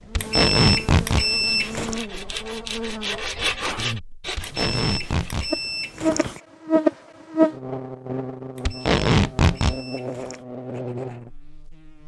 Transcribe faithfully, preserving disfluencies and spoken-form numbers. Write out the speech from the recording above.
(no speech)